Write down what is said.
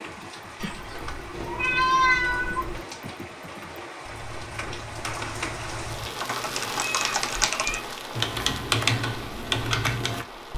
(no speech)